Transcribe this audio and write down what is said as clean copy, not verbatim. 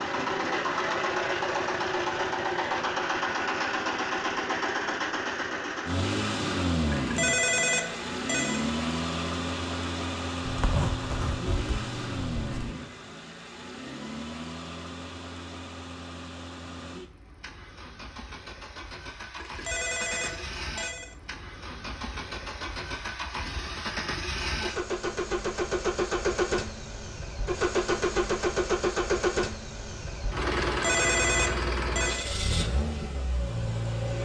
(no speech)